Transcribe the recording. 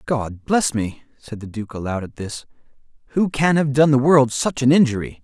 "God bless me," said the Duke aloud at this. "Who can have done the world such an injury?